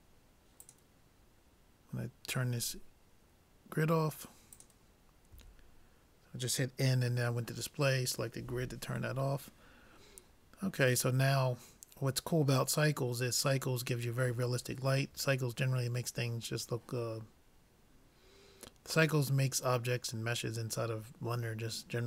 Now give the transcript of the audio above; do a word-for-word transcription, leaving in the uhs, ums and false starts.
When I turn this grid off, I just hit N and then I went to display, selected grid to turn that off. Okay, so now what's cool about Cycles is Cycles gives you very realistic light. Cycles generally makes things just look, uh, Cycles makes objects and meshes inside of Blender just generally